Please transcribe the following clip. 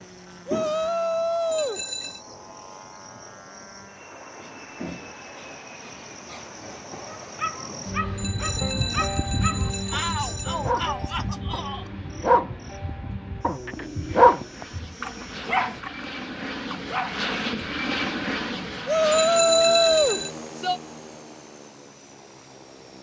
Woo! Ow, ow, ow, ow, ow. Woo! So